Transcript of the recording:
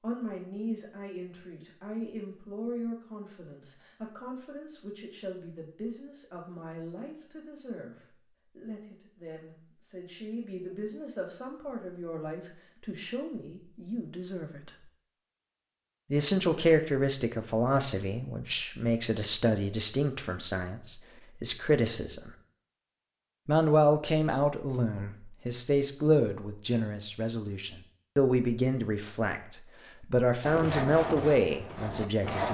On my knees I entreat, I implore your confidence, a confidence which it shall be the business of my life to deserve. Let it then, said she, be the business of some part of your life to show me you deserve it. The essential characteristic of philosophy, which makes it a study distinct from science, is criticism. Manuel came out alone. His face glowed with generous resolution. Till we begin to reflect, but are found to melt away when subjected to